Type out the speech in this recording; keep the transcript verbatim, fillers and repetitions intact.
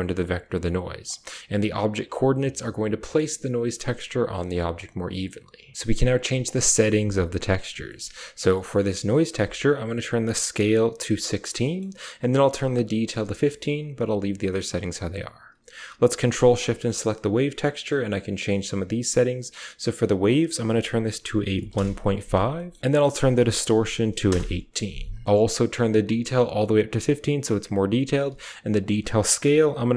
into the vector of the noise, and the object coordinates are going to place the noise texture on the object more evenly. So we can now change the settings of the textures. So for this noise texture, I'm going to turn the scale to sixteen, and then I'll turn the detail to fifteen, but I'll leave the other settings how they are. Let's control shift and select the wave texture, and I can change some of these settings. So for the waves, I'm going to turn this to a one point five, and then I'll turn the distortion to an eighteen. I'll also turn the detail all the way up to fifteen so it's more detailed, and the detail scale, I'm going to